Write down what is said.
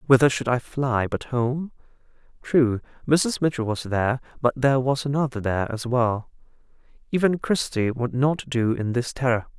Whither should I fly but home? True, Mrs. Mitchell was there, but there was another there as well. Even Christie would not do in this terror.